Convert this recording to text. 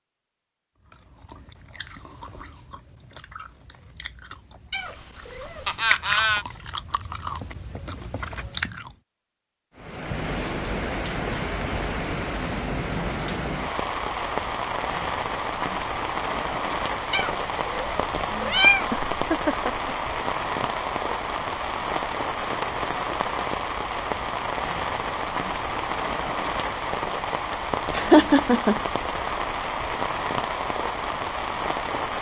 (no speech)